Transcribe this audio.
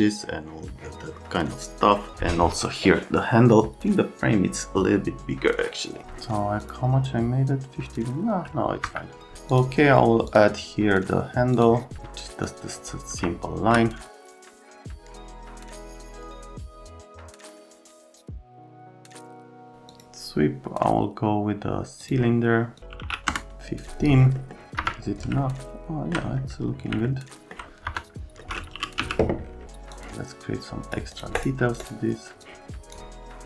this and all that kind of stuff. And also here the handle, I think the frame is a little bit bigger actually. So like how much I made it? 50? No, it's fine. Okay, I will add here the handle, which is just a simple line. Sweep, I will go with the cylinder. 15. Is it enough? Oh yeah, it's looking good. Let's create some extra details to this.